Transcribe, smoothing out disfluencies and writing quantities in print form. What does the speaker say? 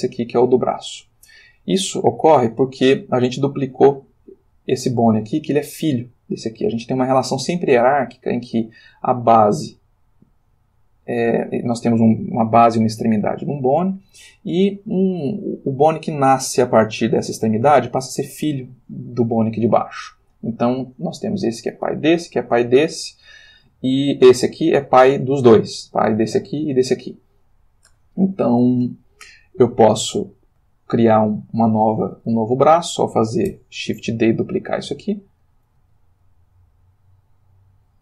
aqui que é o do braço. Isso ocorre porque a gente duplicou esse bone aqui, que ele é filho desse aqui. A gente tem uma relação sempre hierárquica em que a base, nós temos uma base e uma extremidade de um bone, e o bone que nasce a partir dessa extremidade passa a ser filho do bone aqui de baixo. Então, nós temos esse que é pai desse, que é pai desse, e esse aqui é pai dos dois, pai desse aqui e desse aqui. Então, eu posso criar um novo braço, só fazer Shift D e duplicar isso aqui.